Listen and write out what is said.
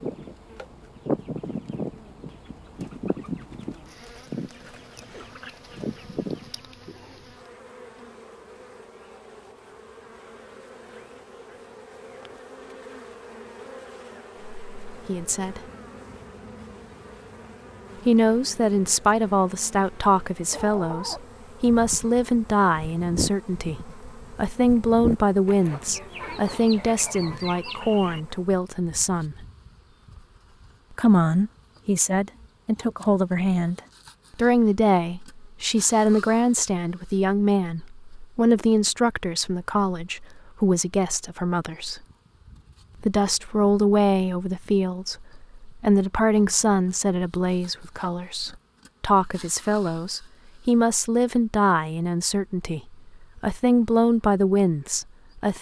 He had said. He knows that in spite of all the stout talk of his fellows, he must live and die in uncertainty, a thing blown by the winds, a thing destined like corn to wilt in the sun. "Come on," he said, and took hold of her hand. During the day, she sat in the grandstand with a young man, one of the instructors from the college, who was a guest of her mother's. The dust rolled away over the fields, and the departing sun set it ablaze with colors. Talk of his fellows, he must live and die in uncertainty, a thing blown by the winds, a